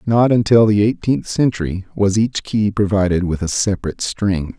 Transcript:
Not until the 18th century was each key provided with a separate string.